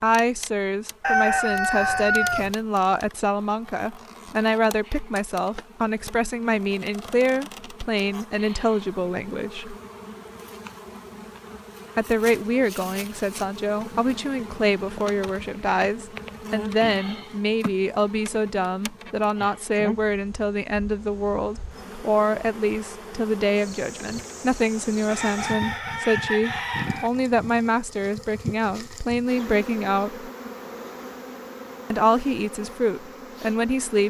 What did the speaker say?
I, sirs, for my sins have studied canon law at Salamanca, and I rather pick myself on expressing my mean in clear, plain, and intelligible language. At the rate we are going, said Sancho, I'll be chewing clay before your worship dies, and then, maybe, I'll be so dumb that I'll not say a word until the end of the world, or, at least, till the day of judgment. Nothing, Señora Samson, said she, only that my master is breaking out, plainly breaking out, and all he eats is fruit, and when he sleeps,